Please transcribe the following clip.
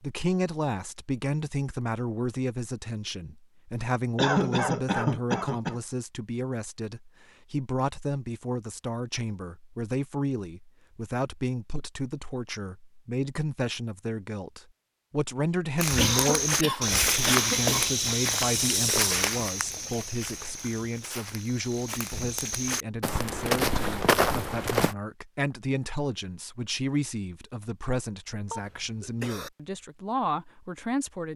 The king at last began to think the matter worthy of his attention, and having ordered Elizabeth and her accomplices to be arrested, he brought them before the Star Chamber, where they freely, without being put to the torture, made confession of their guilt. What rendered Henry more indifferent to the advances made by the emperor was both his experience of the usual duplicity and insincerity of that monarch, and the intelligence which he received of the present transactions in Europe. District law were transported